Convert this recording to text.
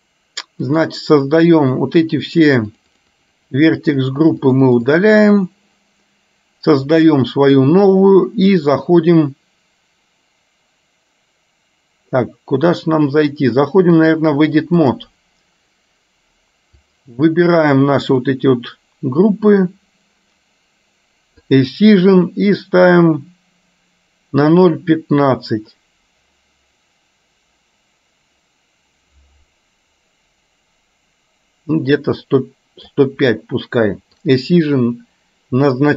Значит, создаем вот эти все вертекс группы, мы удаляем. Создаем свою новую и заходим. Так, куда же нам зайти? Заходим, наверное, в Edit Mode. Выбираем наши вот эти вот группы. Precision и ставим на 0.15. Где-то 105 пускай. Precision назначаем.